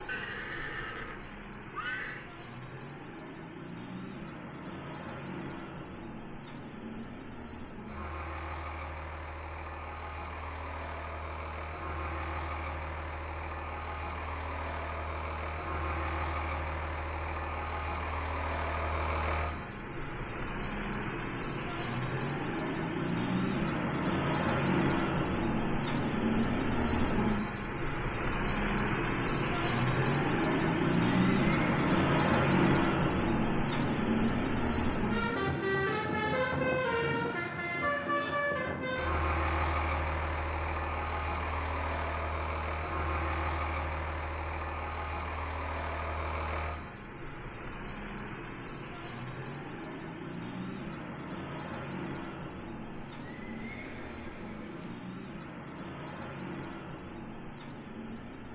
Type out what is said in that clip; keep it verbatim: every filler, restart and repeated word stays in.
(no speech)